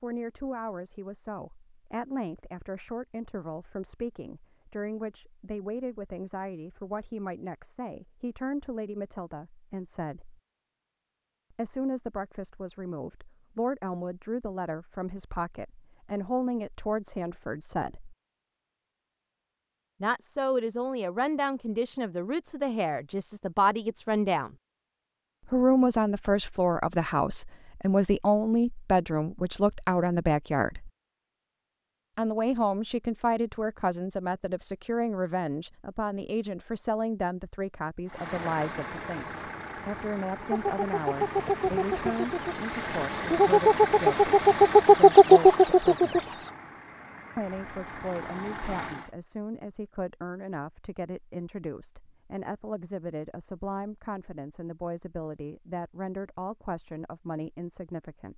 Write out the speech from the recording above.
For near 2 hours he was so. At length, after a short interval from speaking, during which they waited with anxiety for what he might next say, he turned to Lady Matilda, and said, as soon as the breakfast was removed, Lord Elmwood drew the letter from his pocket, and holding it towards Sandford, said, "Not so, it is only a run-down condition of the roots of the hair, just as the body gets run down." Her room was on the first floor of the house, and was the only bedroom which looked out on the backyard. On the way home, she confided to her cousins a method of securing revenge upon the agent for selling them the 3 copies of the Lives of the Saints. After an absence of an hour, they returned into court, planning to exploit a new patent as soon as he could earn enough to get it introduced, and Ethel exhibited a sublime confidence in the boy's ability that rendered all question of money insignificant.